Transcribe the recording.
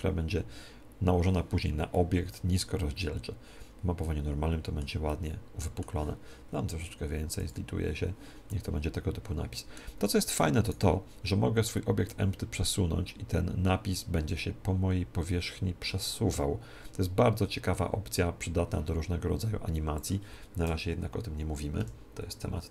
która będzie nałożona później na obiekt niskorozdzielczy. W mapowaniu normalnym to będzie ładnie uwypuklone. Dam troszeczkę więcej, zlituję się, niech to będzie tego typu napis. To, co jest fajne, to, że mogę swój obiekt empty przesunąć i ten napis będzie się po mojej powierzchni przesuwał. To jest bardzo ciekawa opcja, przydatna do różnego rodzaju animacji. Na razie jednak o tym nie mówimy. To jest temat